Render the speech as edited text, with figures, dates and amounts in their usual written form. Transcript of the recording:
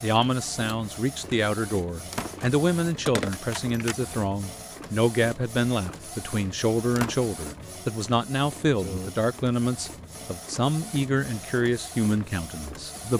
The ominous sounds reached the outer door, and the women and children pressing into the throng. No gap had been left between shoulder and shoulder that was not now filled with the dark lineaments of some eager and curious human countenance. The